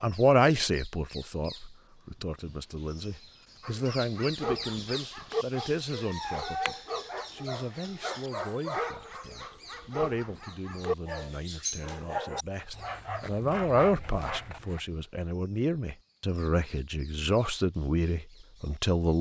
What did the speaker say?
"And what I say, Portlethorpe," retorted Mr. Lindsey, "is that I'm going to be convinced that it is his own property." She was a very slow-going craft, not able to do more than 9 or 10 knots at best, and another hour passed before she was anywhere near me, of wreckage, exhausted and weary, until the